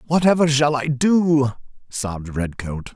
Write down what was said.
"Whatever shall I do?" sobbed Redcoat.